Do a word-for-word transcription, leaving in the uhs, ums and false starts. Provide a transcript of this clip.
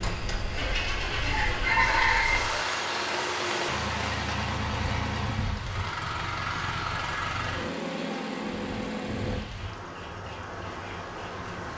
(no speech)